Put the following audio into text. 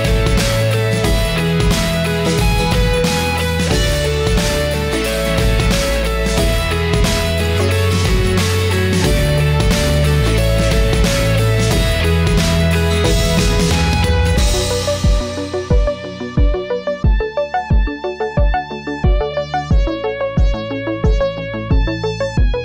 (no speech)